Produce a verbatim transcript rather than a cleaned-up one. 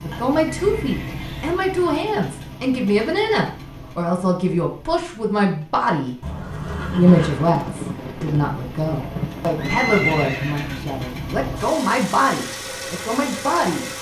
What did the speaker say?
Go my two feet and my two hands and give me a banana, or else I'll give you a push with my body. The image of Lex did not let go. Like Paddler Boy, my shadow. Let go my body. Let go my body.